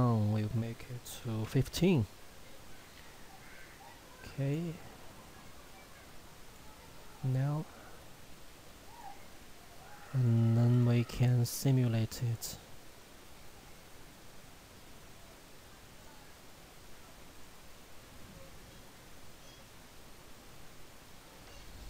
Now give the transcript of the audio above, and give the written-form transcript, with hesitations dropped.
We'll make it to 15. Okay. Now, and then we can simulate it.